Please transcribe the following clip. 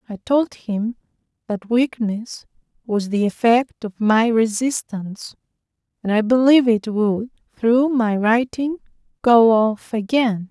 I told him that weakness was the effect of my resistance, and I believe it would, through my writing, go off again.